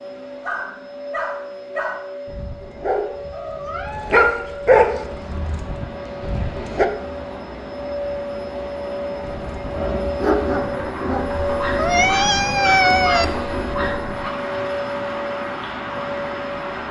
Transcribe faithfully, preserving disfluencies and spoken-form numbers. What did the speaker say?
(no speech)